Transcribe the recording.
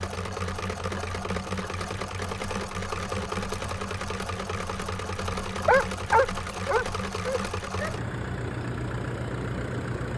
(no speech)